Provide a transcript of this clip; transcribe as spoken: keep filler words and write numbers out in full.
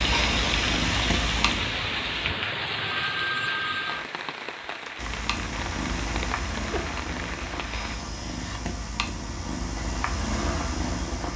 (no speech)